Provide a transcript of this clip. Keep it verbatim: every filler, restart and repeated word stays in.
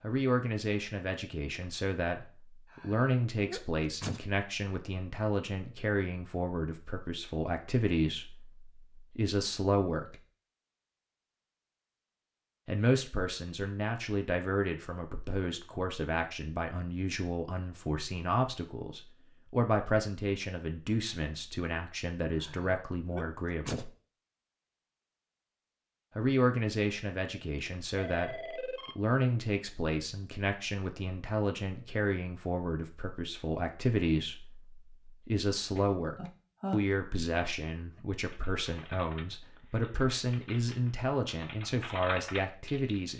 a reorganization of education so that learning takes place in connection with the intelligent carrying forward of purposeful activities, is a slow work. And most persons are naturally diverted from a proposed course of action by unusual, unforeseen obstacles, or by presentation of inducements to an action that is directly more agreeable. A reorganization of education so that learning takes place in connection with the intelligent carrying forward of purposeful activities is a slow work. Clear possession which a person owns, but a person is intelligent insofar as the activities